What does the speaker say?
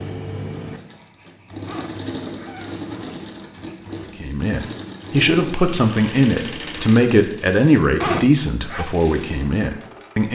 Came in. He should have put something in it to make it, at any rate, decent before we came in.